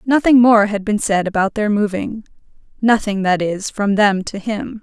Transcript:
Nothing more had been said about their moving. Nothing, that is, from them to him.